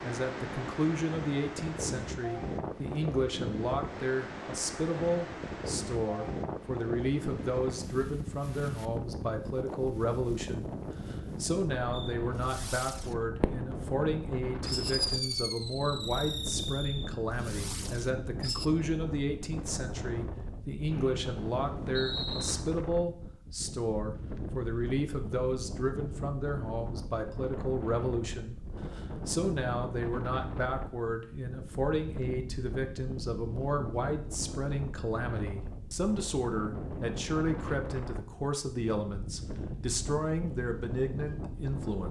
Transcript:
as at the conclusion of the 18th century, the English had locked their hospitable store for the relief of those driven from their homes by political revolution. So now they were not backward in affording aid to the victims of a more wide-spreading calamity, as at the conclusion of the 18th century, the English had locked their hospitable store for the relief of those driven from their homes by political revolution. So now they were not backward in affording aid to the victims of a more wide-spreading calamity. Some disorder had surely crept into the course of the elements, destroying their benignant influence.